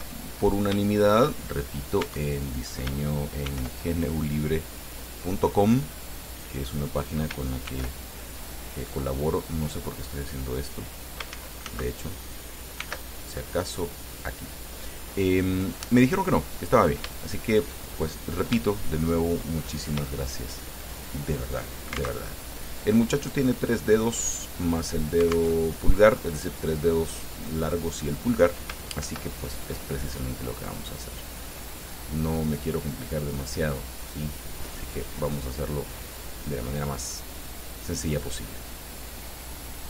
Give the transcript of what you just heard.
por unanimidad, repito, en diseño en gnulibre.com, que es una página con la que colaboro. No sé por qué estoy haciendo esto, de hecho, si acaso aquí. Me dijeron que no, que estaba bien, así que pues repito de nuevo, muchísimas gracias, de verdad, de verdad. El muchacho tiene 3 dedos más el dedo pulgar, es decir, 3 dedos largos y el pulgar, así que pues es precisamente lo que vamos a hacer. No me quiero complicar demasiado, ¿sí? Así que vamos a hacerlo de la manera más sencilla posible.